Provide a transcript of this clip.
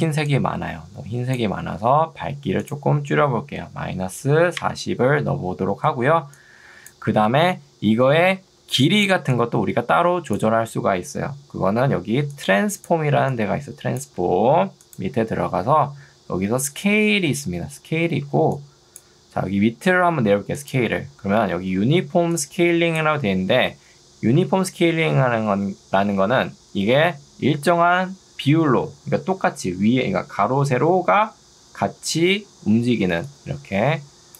흰색이 많아요. 흰색이 많아서 밝기를 조금 줄여볼게요. 마이너스 40을 넣어보도록 하고요. 그 다음에 이거의 길이 같은 것도 우리가 따로 조절할 수가 있어요. 그거는 여기 트랜스폼이라는 데가 있어요. 트랜스폼 밑에 들어가서 여기서 스케일이 있습니다. 스케일이 있고, 자, 여기 밑으로 한번 내려볼게요. 스케일을. 그러면 여기 유니폼 스케일링이라고 되어 있는데, 유니폼 스케일링이라는 거는 이게 일정한 비율로, 그러니까 똑같이 위에, 그러니까 가로 세로가 같이 움직이는, 이렇게